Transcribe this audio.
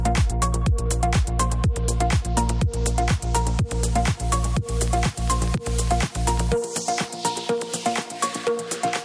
(no speech)